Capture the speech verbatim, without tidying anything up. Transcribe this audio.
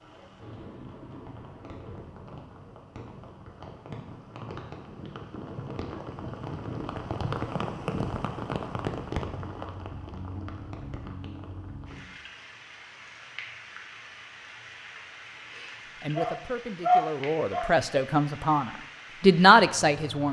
And with a perpendicular roar, the Presto comes upon her. Did not excite his warm